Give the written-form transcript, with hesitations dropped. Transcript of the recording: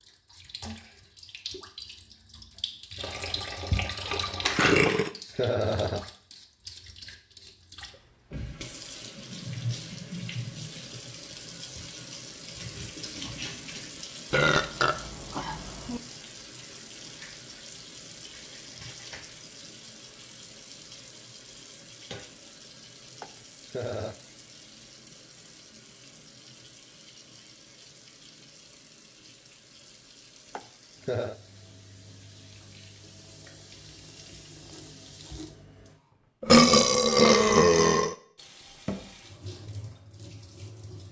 (no speech)